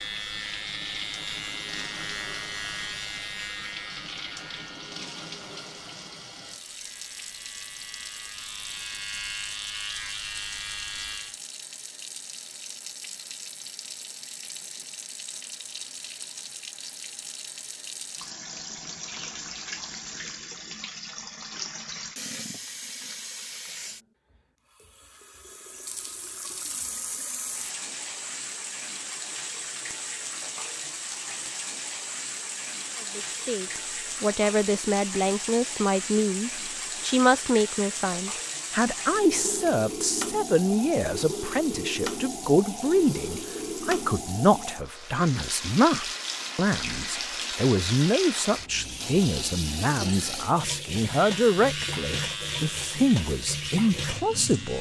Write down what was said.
Mistake, whatever this mad blankness might mean, she must make no sign. Had I served 7 years' apprenticeship to good breeding, I could not have done as much. Lambs, there was no such thing as a man's asking her directly. The thing was impossible.